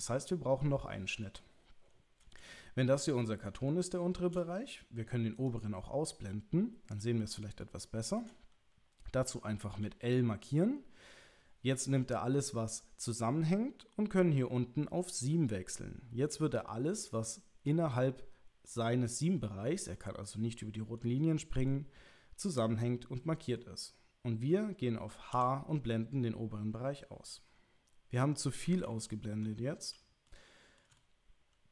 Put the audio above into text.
Das heißt, wir brauchen noch einen Schnitt. Wenn das hier unser Karton ist, der untere Bereich, wir können den oberen auch ausblenden, dann sehen wir es vielleicht etwas besser. Dazu einfach mit L markieren. Jetzt nimmt er alles, was zusammenhängt und können hier unten auf Seam wechseln. Jetzt wird er alles, was innerhalb seines Seam-Bereichs, er kann also nicht über die roten Linien springen, zusammenhängt und markiert ist. Und wir gehen auf H und blenden den oberen Bereich aus. Wir haben zu viel ausgeblendet jetzt.